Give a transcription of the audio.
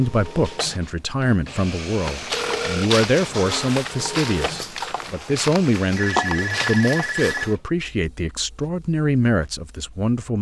by books and retirement from the world, and you are therefore somewhat fastidious. But this only renders you the more fit to appreciate the extraordinary merits of this wonderful